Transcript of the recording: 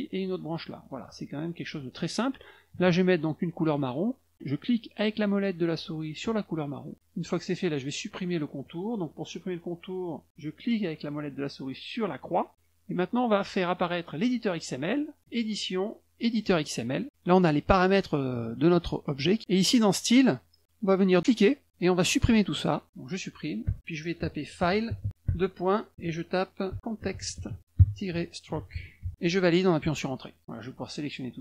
et une autre branche là. Voilà, c'est quand même quelque chose de très simple. Là, je vais mettre donc une couleur marron. Je clique avec la molette de la souris sur la couleur marron. Une fois que c'est fait, là, je vais supprimer le contour. Donc pour supprimer le contour, je clique avec la molette de la souris sur la croix. Et maintenant, on va faire apparaître l'éditeur XML, édition, éditeur XML. Là, on a les paramètres de notre objet. Et ici, dans Style, on va venir cliquer et on va supprimer tout ça. Donc je supprime, puis je vais taper File, et je tape Context-Stroke. Et je valide en appuyant sur Entrée. Voilà, je vais pouvoir sélectionner tout.